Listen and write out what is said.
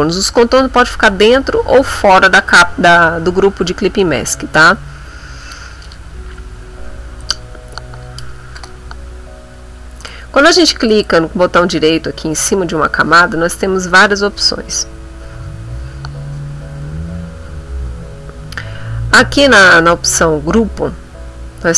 Os contornos podem ficar dentro ou fora da capa do grupo de Clipping Mask, tá? Quando a gente clica no botão direito aqui em cima de uma camada, nós temos várias opções. Aqui na opção grupo, nós